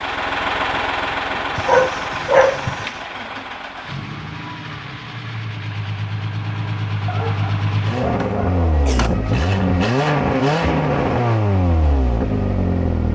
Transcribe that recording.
(no speech)